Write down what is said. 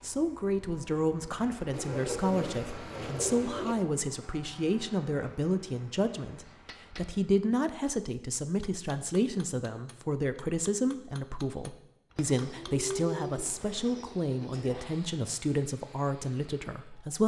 So great was Jerome's confidence in their scholarship, and so high was his appreciation of their ability and judgment, that he did not hesitate to submit his translations to them for their criticism and approval. They still have a special claim on the attention of students of art and literature, as well